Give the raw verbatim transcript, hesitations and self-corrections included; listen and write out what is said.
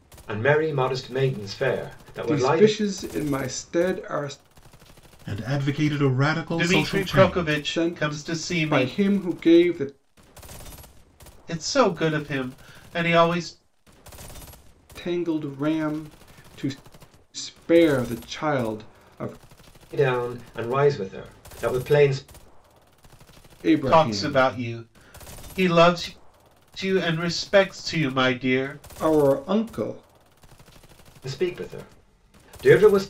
and merry modest maidens fair that would lie... These fishes in my stead are... And advocated a radical Dmitry social Prokofiev comes to see me. By him who gave the... It's so good of him, and he always... Tangled ram to spare the child of... Down and rise with her, that with plains... Abraham talks about you. He loves you and respects you, my dear. Our uncle. To speak with her. Deirdre was...